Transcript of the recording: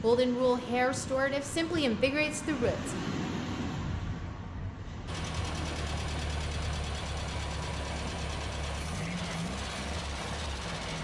Golden Rule Hair Restorative simply invigorates the roots.